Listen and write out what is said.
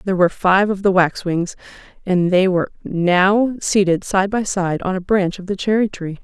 There were 5 of the waxwings, and they were now seated side by side on a branch of the cherry tree.